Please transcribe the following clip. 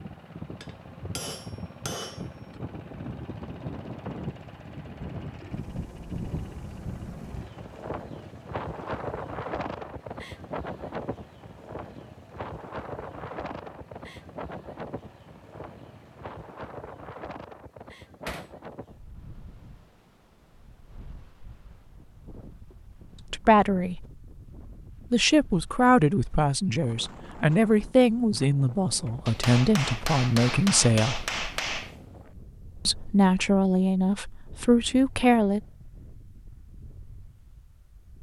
Battery. The ship was crowded with passengers, and everything was in the bustle attendant upon making sail. Naturally enough, through 2 careless